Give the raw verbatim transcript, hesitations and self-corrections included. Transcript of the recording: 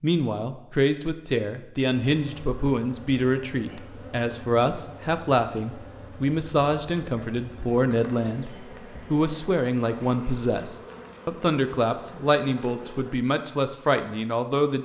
Meanwhile, crazed with terror, the unhinged Papuans beat a retreat, as for us, half laughing, we massaged and comforted poor Ned Land, who was swearing like one possessed. But thunderclaps, lightning bolts would be much less frightening although the